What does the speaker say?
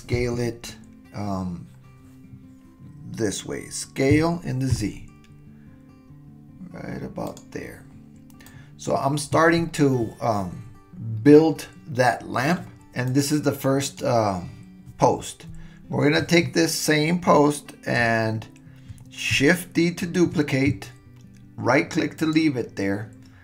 scale it this way. Scale in the Z. Right about there. So I'm starting to build that lamp, and this is the first post. We're going to take this same post and Shift D to duplicate, right click to leave it there,